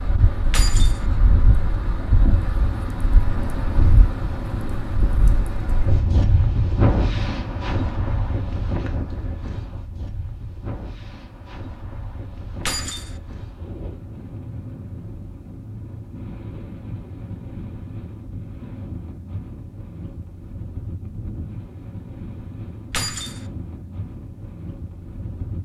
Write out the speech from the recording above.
(no speech)